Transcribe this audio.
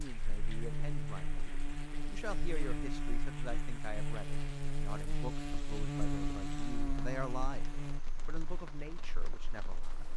may be a pen writer. You shall hear your history such as I think I have read it, not in books composed by those like you, for they are liars, but in the book of nature which never lies.